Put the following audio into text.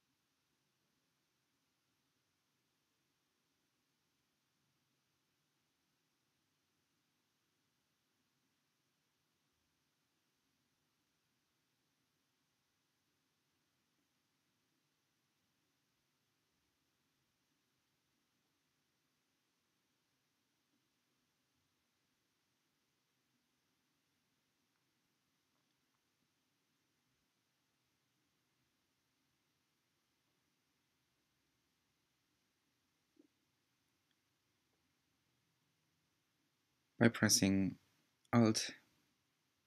by pressing Alt